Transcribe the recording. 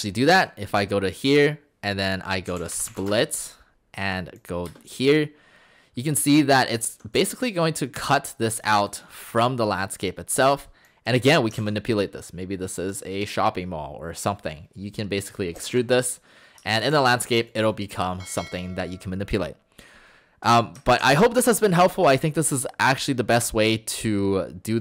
do that, if I go to here and then I go to split and go here, you can see that it's basically going to cut this out from the landscape itself. And again, we can manipulate this. Maybe this is a shopping mall or something. You can basically extrude this, and in the landscape, it'll become something that you can manipulate. But I hope this has been helpful. I think this is actually the best way to do